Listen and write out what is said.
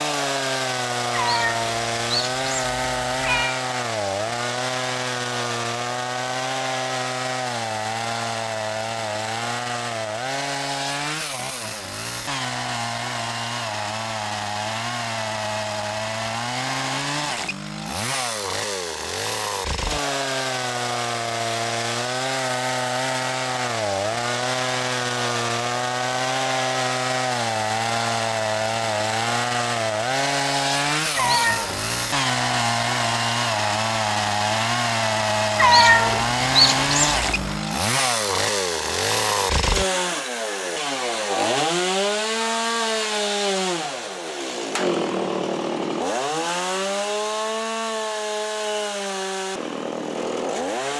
(no speech)